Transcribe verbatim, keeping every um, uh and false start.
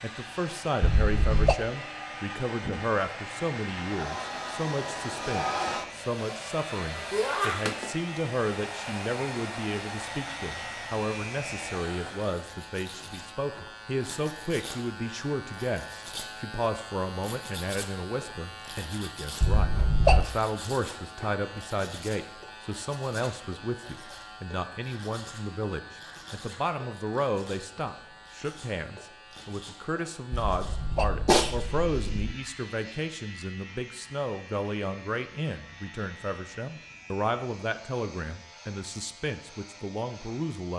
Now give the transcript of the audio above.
At the first sight of Harry Faversham, recovered to her after so many years, so much suspense, so much suffering, it had seemed to her that she never would be able to speak to him, however necessary it was that they should be spoken. He is so quick he would be sure to guess. She paused for a moment and added in a whisper, and he would guess right. A saddled horse was tied up beside the gate, so someone else was with you, and not any one from the village. At the bottom of the row they stopped, shook hands, and with a courtesy of nods, parted. Or froze in the Easter vacations in the big snow gully on Great Inn, returned Faversham. The arrival of that telegram, and the suspense which the long perusal